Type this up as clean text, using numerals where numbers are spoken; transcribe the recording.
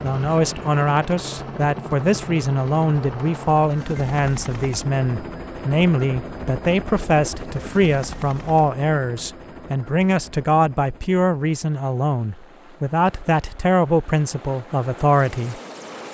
Thou knowest, Honoratus, that for this reason alone did we fall into the hands of these men, namely, that they professed to free us from all errors, and bring us to God by pure reason alone, without that terrible principle of authority.